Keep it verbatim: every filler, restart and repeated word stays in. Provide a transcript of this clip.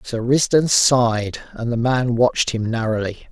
So Risdon sighed, and the man watched him narrowly.